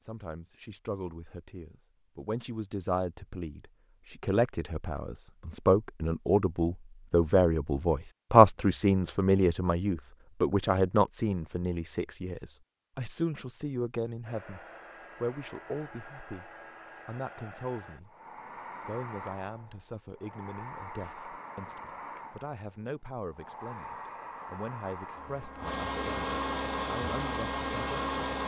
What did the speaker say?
Sometimes she struggled with her tears, but when she was desired to plead, she collected her powers and spoke in an audible, though variable voice, passed through scenes familiar to my youth, but which I had not seen for nearly 6 years. I soon shall see you again in heaven, where we shall all be happy, and that consoles me, going as I am to suffer ignominy and death against me. But I have no power of explaining it, and when I have expressed my understanding, I am only left to